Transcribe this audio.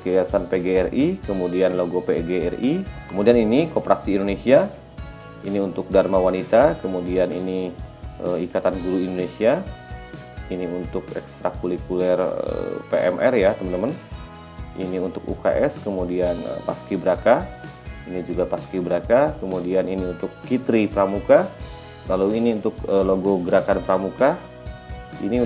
Yayasan PGRI, kemudian logo PGRI, kemudian ini Koperasi Indonesia, ini untuk Dharma Wanita, kemudian ini Ikatan Guru Indonesia, ini untuk ekstrakurikuler PMR ya teman-teman, ini untuk UKS, kemudian Paskibraka, ini juga Paskibraka, kemudian ini untuk Kitri Pramuka, lalu ini untuk logo Gerakan Pramuka, ini